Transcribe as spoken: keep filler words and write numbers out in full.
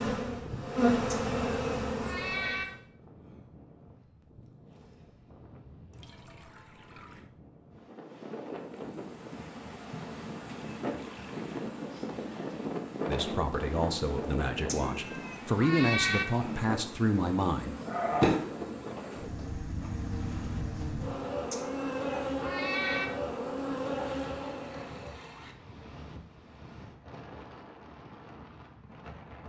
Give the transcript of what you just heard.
Evet. This property also of the magic watch, for even as the thought passed through my mind,